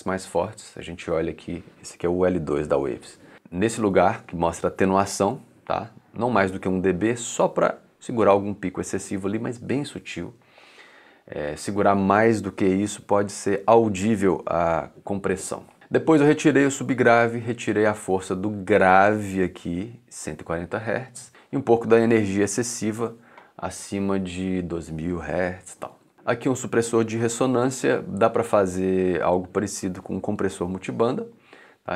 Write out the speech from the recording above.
mais fortes, a gente olha aqui, esse aqui é o L2 da Waves. Nesse lugar que mostra atenuação, tá? Não mais do que 1 dB, só para segurar algum pico excessivo ali, mas bem sutil. Segurar mais do que isso pode ser audível a compressão. Depois eu retirei o subgrave, retirei a força do grave aqui, 140 Hz, e um pouco da energia excessiva, acima de 2000 Hz e tal. Aqui um supressor de ressonância, dá para fazer algo parecido com um compressor multibanda. Tá?